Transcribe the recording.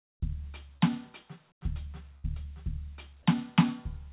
(no speech)